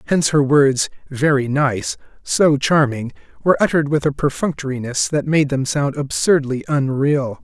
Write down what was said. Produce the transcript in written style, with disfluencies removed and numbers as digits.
Hence her words, "very nice," "so charming," were uttered with a perfunctoriness that made them sound absurdly unreal.